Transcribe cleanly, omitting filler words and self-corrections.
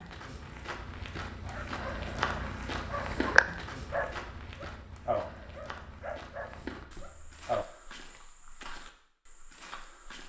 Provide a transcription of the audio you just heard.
Oh. Oh.